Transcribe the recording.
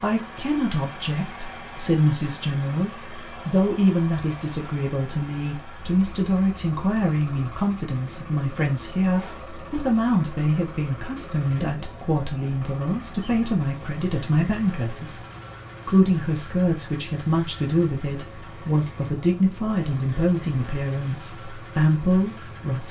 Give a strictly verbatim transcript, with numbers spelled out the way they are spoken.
"I cannot object," said Missus General, "though even that is disagreeable to me, to Mister Dorrit's inquiring in confidence of my friends here what amount they have been accustomed at quarterly intervals to pay to my credit at my banker's." Including her skirts, which had much to do with it, was of a dignified and imposing appearance, ample,